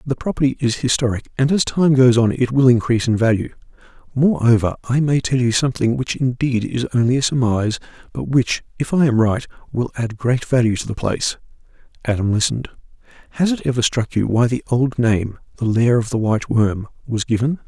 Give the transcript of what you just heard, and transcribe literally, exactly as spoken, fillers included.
The property is historic, and as time goes on it will increase in value. Moreover, I may tell you something which indeed is only a surmise, but which, if I am right, will add great value to the place." Adam listened. "Has it ever struck you why the old name, the Lair of the White Worm, was given?"